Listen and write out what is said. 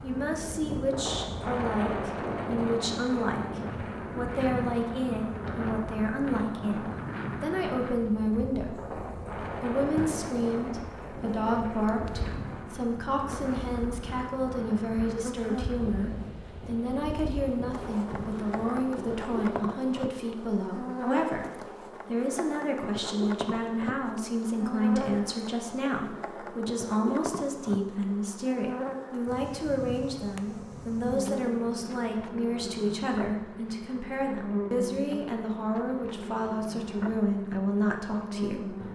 You must see which are like and which unlike, what they are like in and what they are unlike in. Then I opened my window. A woman screamed, a dog barked, some cocks and hens cackled in a very disturbed humor, and then I could hear nothing but the roaring of the torrent 100 feet below. However, there is another question which Madame How seems inclined to answer just now, which is almost as deep and mysterious. We like to arrange them in those that are most like nearest to each other, and to compare them. Misery and the horror which followed such a ruin I will not talk to you.